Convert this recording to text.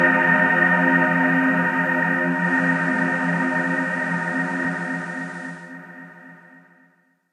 (no speech)